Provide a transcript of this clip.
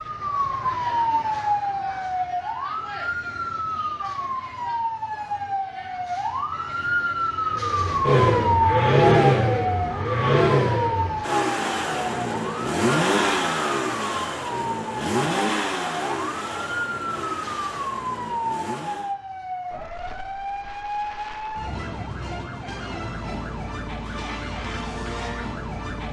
(no speech)